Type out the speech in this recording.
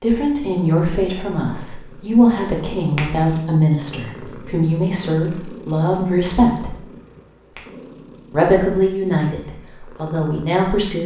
Different in your fate from us, you will have a king without a minister, whom you may serve, love, and respect. Revocably united, although we now pursue